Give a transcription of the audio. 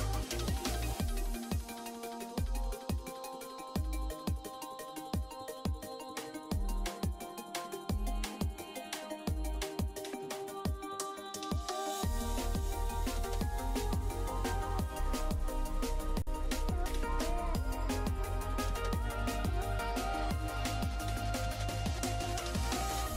(no speech)